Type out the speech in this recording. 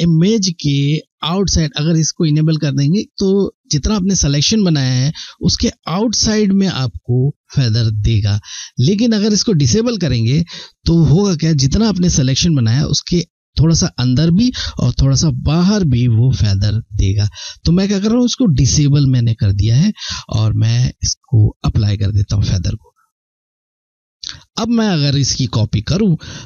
Image के outside अगर इसको इनेबल कर देंगे तो जितना आपने सिलेक्शन बनाया है उसके आउटसाइड में आपको फेदर देगा। लेकिन अगर इसको डिसेबल करेंगे तो होगा क्या, जितना आपने सिलेक्शन बनाया उसके थोड़ा सा अंदर भी और थोड़ा सा बाहर भी वो फेदर देगा। तो मैं क्या कर रहा हूँ, इसको डिसेबल मैंने कर दिया है और मैं इसको अप्लाई कर देता हूँ फेदर को। अब मैं अगर इसकी कॉपी करूं